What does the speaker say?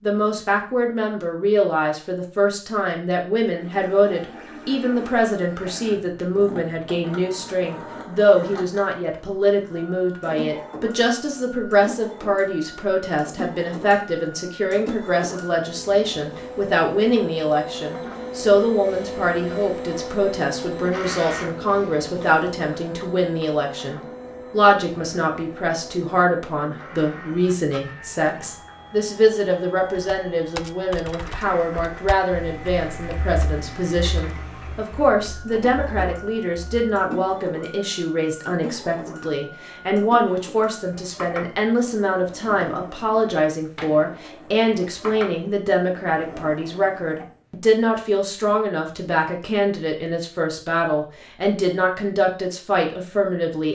the most backward member realized for the first time that women had voted. Even the president perceived that the movement had gained new strength, though he was not yet politically moved by it. But just as the Progressive Party's protest had been effective in securing progressive legislation without winning the election, so the Woman's Party hoped its protest would bring results in Congress without attempting to win the election. Logic must not be pressed too hard upon the reasoning sex. This visit of the representatives of women with power marked rather an advance in the president's position. Of course, the Democratic leaders did not welcome an issue raised unexpectedly, and one which forced them to spend an endless amount of time apologizing for and explaining the Democratic Party's record. It did not feel strong enough to back a candidate in its first battle, and did not conduct its fight affirmatively